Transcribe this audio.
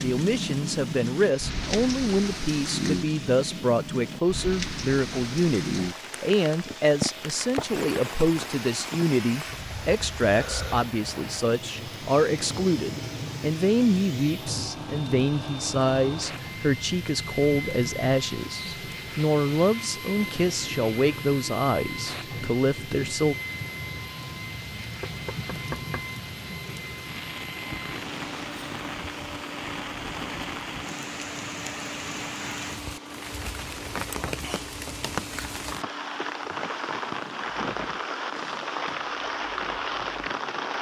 The omissions have been risked only when the piece could be thus brought to a closer lyrical unity, and as essentially opposed to this unity, extracts, obviously such, are excluded. In vain he weeps, in vain he sighs, her cheek is cold as ashes, nor love's own kiss shall wake those eyes to lift their silk.